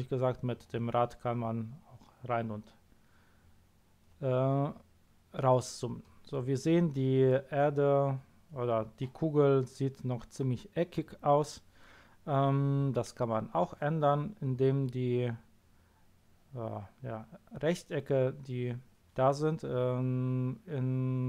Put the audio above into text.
Wie gesagt, mit dem Rad kann man auch rein und rauszoomen. So, wir sehen, die Erde oder die Kugel sieht noch ziemlich eckig aus. Das kann man auch ändern, indem die Rechtecke, die da sind, in